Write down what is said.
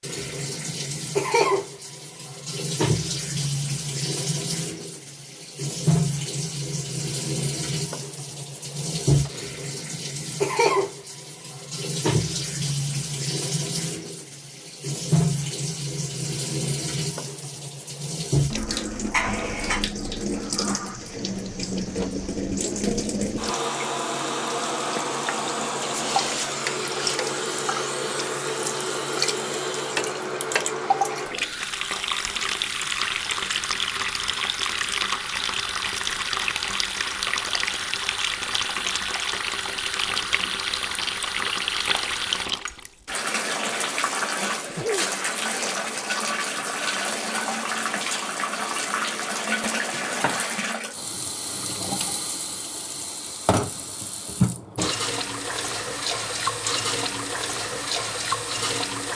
(no speech)